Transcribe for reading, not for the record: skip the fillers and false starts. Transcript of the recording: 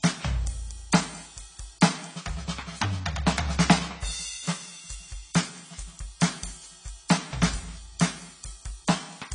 (no speech)